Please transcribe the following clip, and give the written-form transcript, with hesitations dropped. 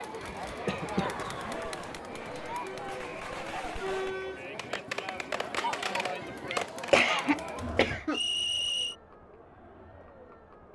(no speech)